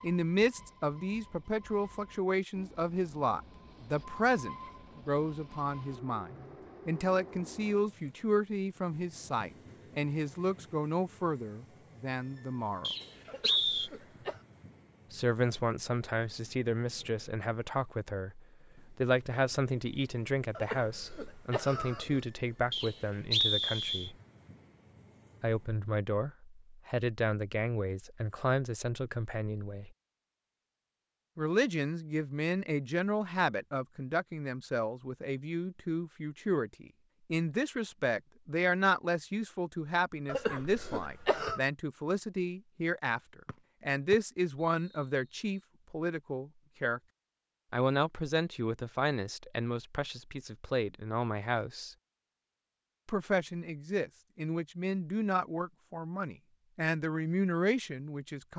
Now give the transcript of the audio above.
In the midst of these perpetual fluctuations of his lot, the present grows upon his mind, until it conceals futurity from his sight, and his looks go no further than the morrow. Servants want sometimes to see their mistress and have a talk with her. They like to have something to eat and drink at the house, and something too to take back with them into the country. I opened my door, headed down the gangways, and climbed the central companionway. Religions give men a general habit of conducting themselves with a view to futurity. In this respect, they are not less useful to happiness in this life than to felicity hereafter, and this is one of their chief political characters. I will now present you with the finest and most precious piece of plate in all my house. Profession exists in which men do not work for money, and the remuneration which is